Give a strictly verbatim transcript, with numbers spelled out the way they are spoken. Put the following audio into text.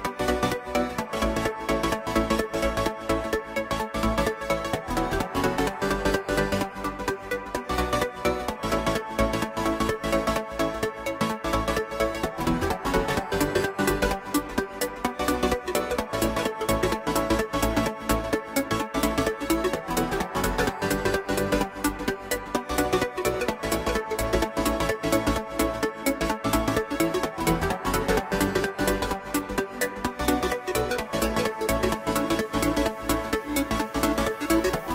(no speech)